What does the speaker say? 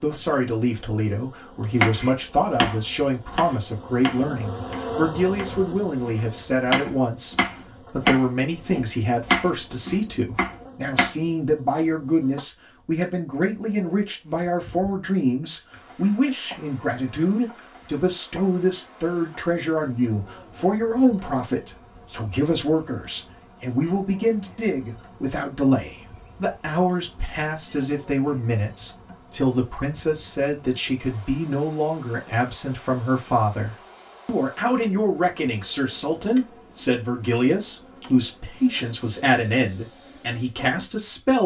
Though sorry to leave Toledo, where he was much thought of as showing promise of great learning, Virgilius would willingly have set out at once, but there were many things he had first to see to. "Now seeing that by your goodness we have been greatly enriched by our former dreams, we wish, in gratitude, to bestow this third treasure on you for your own profit. So give us workers, and we will begin to dig without delay." The hours passed as if they were minutes, till the princess said that she could be no longer absent from her father. "You are out in your reckoning, Sir Sultan," said Virgilius, whose patience was at an end, and he cast a spell